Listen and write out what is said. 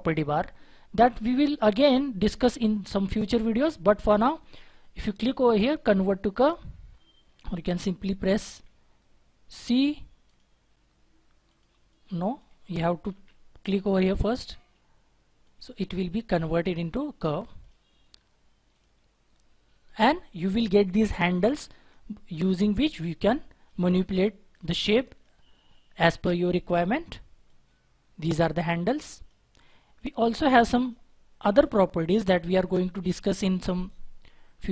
property bar that we will again discuss in some future videos. But for now, if you click over here, convert to curve, or you can simply press C. No, you have to click over here first, so it will be converted into curve, and you will get these handles using which we can manipulate the shape as per your requirement. These are the handles. We also have some other properties that we are going to discuss in some